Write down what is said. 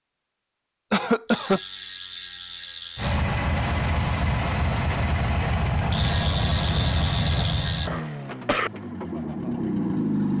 (no speech)